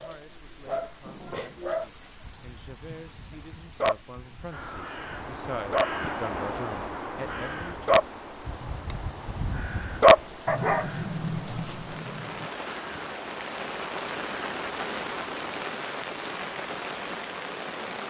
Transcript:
Alright, it's late and Javert seated himself on the front seat, beside Jean Valjean, at every turn.